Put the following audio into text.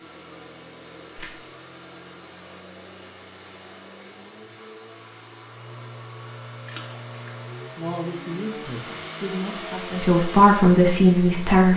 While we believe it, we do not stop until far from the scene with terror.